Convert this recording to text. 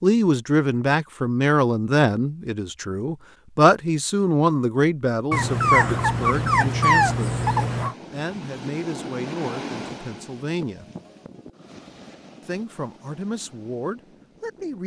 Lee was driven back from Maryland then, it is true, but he soon won the great battles of Fredericksburg and Chancellorsville and had made his way north into Pennsylvania. Thing from Artemus Ward? Let me read